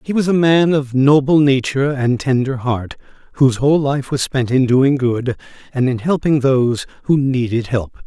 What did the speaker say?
He was a man of noble nature and tender heart, whose whole life was spent in doing good and in helping those who needed help.